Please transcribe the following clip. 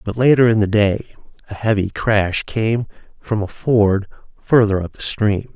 But later in the day, a heavy crash came from a ford further up the stream.